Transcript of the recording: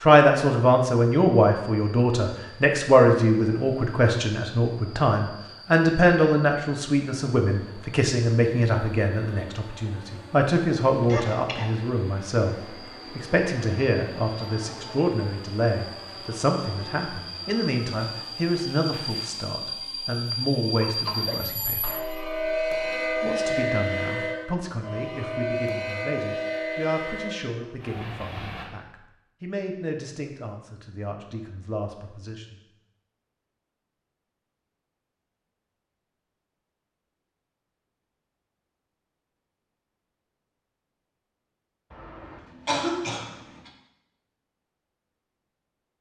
Try that sort of answer when your wife or your daughter next worries you with an awkward question at an awkward time, and depend on the natural sweetness of women for kissing and making it up again at the next opportunity. I took his hot water up to his room myself, expecting to hear, after this extraordinary delay, that something had happened. In the meantime, here is another false start, and more wasted good writing paper. What's to be done now? Consequently, if we begin with our lady, we are pretty sure of beginning farther back. He made no distinct answer to the Archdeacon's last proposition.